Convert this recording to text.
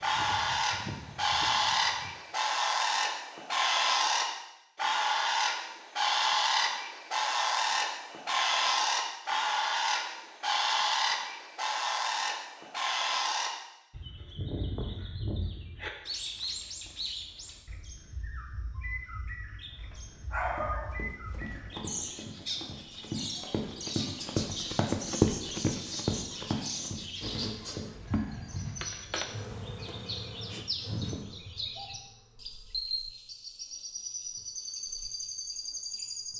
(no speech)